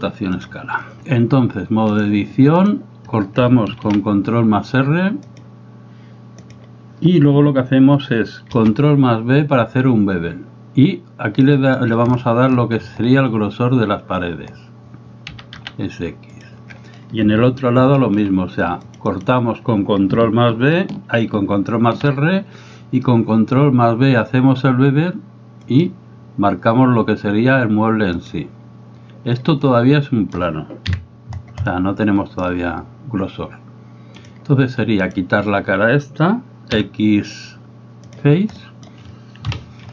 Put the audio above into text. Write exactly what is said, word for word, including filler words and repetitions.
rotación escala. Entonces, modo de edición, cortamos con control más R y luego lo que hacemos es control más B para hacer un bevel. Y aquí le, da, le vamos a dar lo que sería el grosor de las paredes, es X. Y en el otro lado lo mismo, o sea, cortamos con control más B, ahí con control más R, y con control más B hacemos el bevel y marcamos lo que sería el mueble en sí. Esto todavía es un plano, o sea, no tenemos todavía grosor. Entonces sería quitar la cara esta, X face,